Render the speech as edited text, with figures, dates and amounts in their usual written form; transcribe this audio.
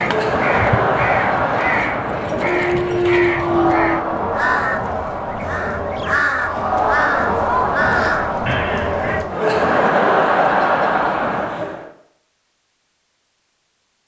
(no speech)